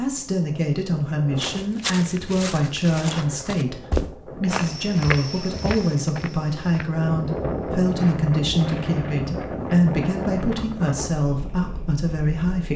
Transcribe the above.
As delegated on her mission, as it were by church and state, Mrs. General, who had always occupied high ground, felt in a condition to keep it, and began by putting herself up at a very high figure.